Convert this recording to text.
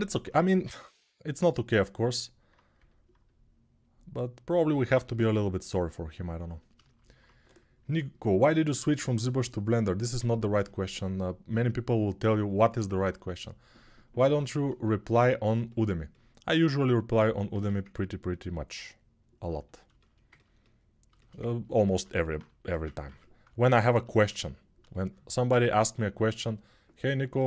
That's okay. I mean, it's not okay, of course. But probably we have to be a little bit sorry for him, I don't know. Nico, why did you switch from ZBrush to Blender? This is not the right question. Many people will tell you what is the right question. Why don't you reply on Udemy? I usually reply on Udemy pretty much. A lot. Almost every time. When I have a question. When somebody asks me a question, hey Nico,